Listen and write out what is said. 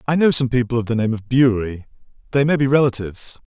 I know some people of the name of Bury. They may be relatives.